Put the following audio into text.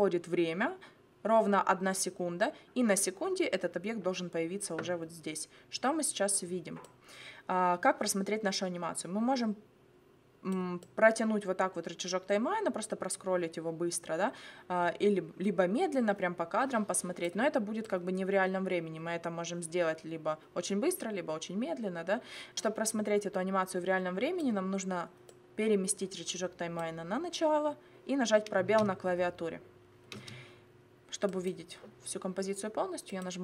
Проходит время, ровно 1 секунда, и на секунде этот объект должен появиться уже вот здесь. Что мы сейчас видим? Как просмотреть нашу анимацию? Мы можем протянуть вот так вот рычажок таймлайна, просто проскроллить его быстро, да, или либо медленно, прям по кадрам посмотреть, но это будет как бы не в реальном времени, мы это можем сделать либо очень быстро, либо очень медленно, да. Чтобы просмотреть эту анимацию в реальном времени, нам нужно переместить рычажок таймлайна на начало и нажать пробел на клавиатуре. Чтобы увидеть всю композицию полностью, я нажму